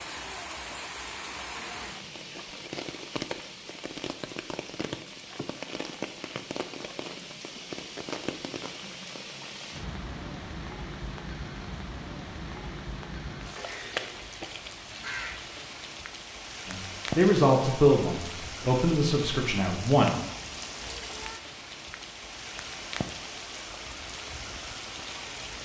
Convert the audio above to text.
They resolved to build one. Open the subscription app. 1.